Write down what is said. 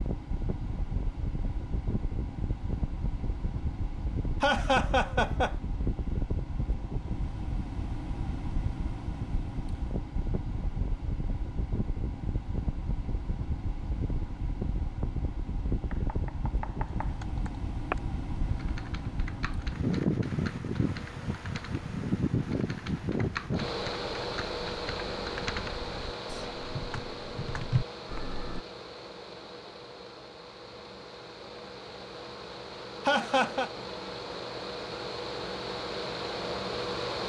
(no speech)